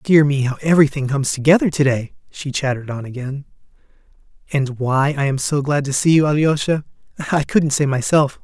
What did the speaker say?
"Dear me, how everything comes together today," she chattered on again. "And why I am so glad to see you, Alyosha? I couldn't say myself.